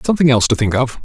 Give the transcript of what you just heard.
Something else to think of.